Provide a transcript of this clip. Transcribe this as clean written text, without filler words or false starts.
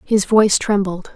His voice trembled.